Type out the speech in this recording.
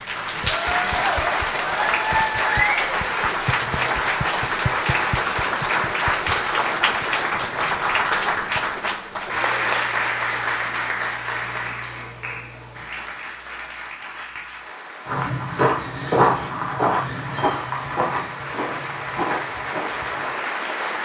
(no speech)